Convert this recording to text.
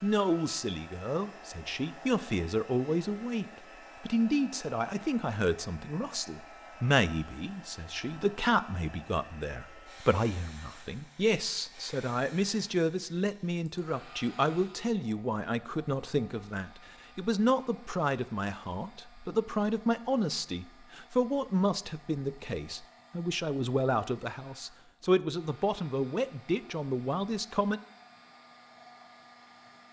"No, silly girl," said she, "your fears are always awake." "But indeed," said I think I heard something rustle." "Maybe," says she, "the cat may be got there, but I hear nothing." "Yes," said I, "Mrs. Jervis, let me interrupt you. I will tell you why I could not think of that. It was not the pride of my heart, but the pride of my honesty. For what must have been the case? I wish I was well out of the house. So it was at the bottom of a wet ditch on the wildest common—"